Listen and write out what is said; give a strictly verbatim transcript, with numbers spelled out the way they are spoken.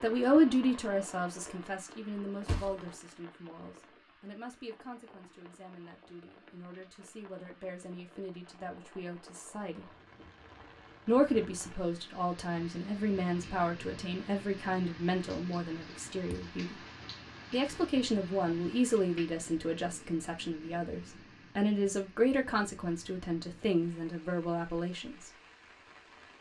that we owe a duty to ourselves is confessed even in the most vulgar system of morals, and it must be of consequence to examine that duty in order to see whether it bears any affinity to that which we owe to society. Nor could it be supposed at all times in every man's power to attain every kind of mental more than of exterior beauty. The explication of one will easily lead us into a just conception of the others, and it is of greater consequence to attend to things than to verbal appellations.